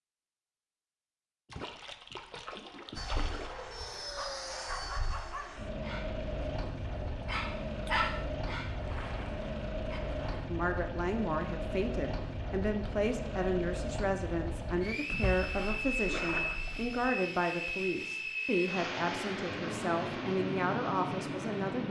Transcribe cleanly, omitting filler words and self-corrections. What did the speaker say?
Margaret Langmore had fainted and been placed at a nurse's residence under the care of a physician and guarded by the police. She had absented herself, and in the outer office was another